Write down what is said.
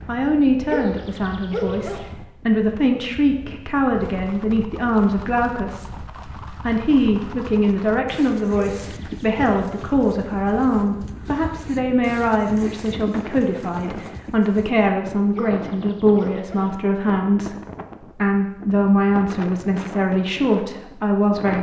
I only turned at the sound of the voice, and with a faint shriek cowered again beneath the arms of Glaucus, and he, looking in the direction of the voice, beheld the cause of her alarm. Perhaps the day may arrive in which they shall be codified under the care of some great and laborious master of hounds. And though my answer was necessarily short, I was very